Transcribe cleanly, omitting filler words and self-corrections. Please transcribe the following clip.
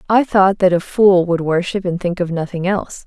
I thought that a fool would worship and think of nothing else.